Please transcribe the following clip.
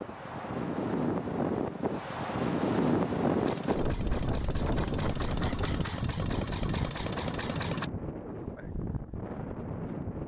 Bye.